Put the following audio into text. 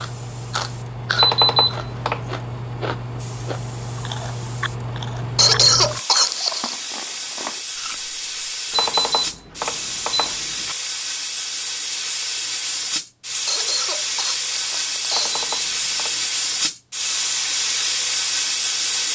(no speech)